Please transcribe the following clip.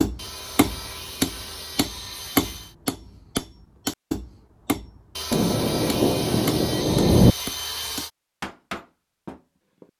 (no speech)